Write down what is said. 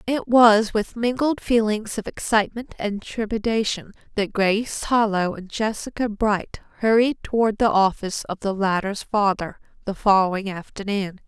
It was with mingled feelings of excitement and trepidation that Grace Harlow and Jessica Bright hurried toward the office of the latter's father the following afternoon.